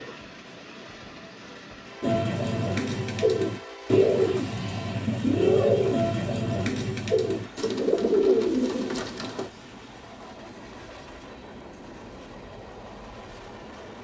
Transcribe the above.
(no speech)